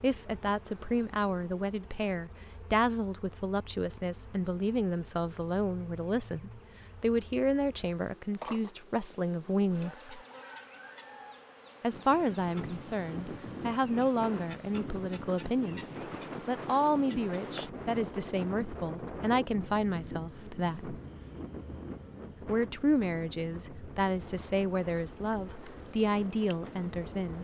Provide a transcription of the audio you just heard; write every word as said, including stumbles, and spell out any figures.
If at that supreme hour the wedded pair, dazzled with voluptuousness and believing themselves alone, were to listen, they would hear in their chamber a confused rustling of wings. As far as I am concerned, I have no longer any political opinions. Let all me be rich, that is to say mirthful, and I confine myself to that. Where true marriage is, that is to say where there is love, the ideal enters in.